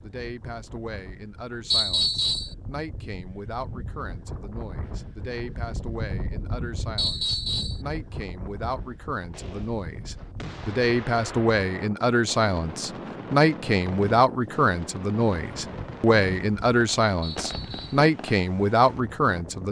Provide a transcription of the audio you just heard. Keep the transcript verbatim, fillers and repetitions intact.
The day passed away in utter silence. Night came without recurrence of the noise. The day passed away in utter silence. Night came without recurrence of the noise. The day passed away in utter silence. Night came without recurrence of the noise. Way in utter silence. Night came without recurrence of the